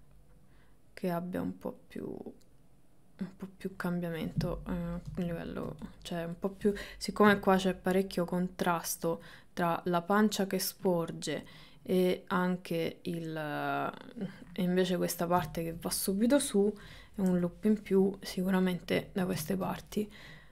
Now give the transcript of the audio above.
che abbia un po' più cambiamento a livello, cioè un po' più, siccome qua c'è parecchio contrasto tra la pancia che sporge e anche e invece questa parte che va subito su, è un look in più sicuramente da queste parti.